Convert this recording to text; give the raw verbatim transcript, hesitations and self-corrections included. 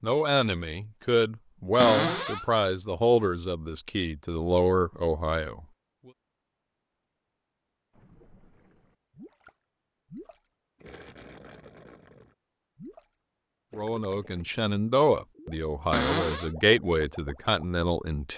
No enemy could well surprise the holders of this key to the lower Ohio. Roanoke and Shenandoah. The Ohio is a gateway to the continental interior.